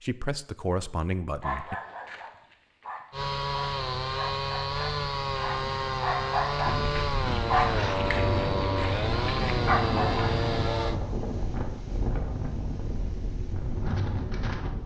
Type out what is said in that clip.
She pressed the corresponding button.